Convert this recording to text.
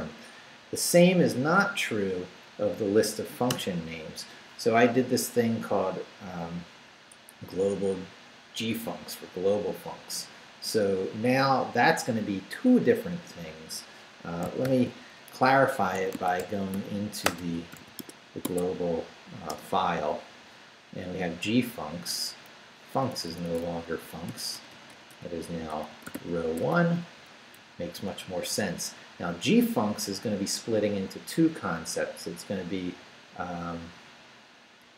The same is not true of the list of function names. So I did this thing called global gfuncs for global funcs. So now that's going to be two different things. Let me clarify it by going into the global file. And we have gfuncs. Funcs is no longer funcs. That is now row 1. Makes much more sense. Now gfuncs is going to be splitting into two concepts. It's going to be